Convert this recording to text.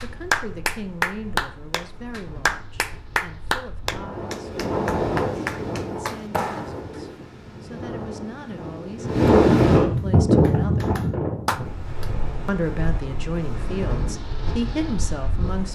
The country the king reigned over was very large and full of gods, and sandy deserts, so that it was not at all easy to go from one place to another. Wander about the adjoining fields, he hid himself among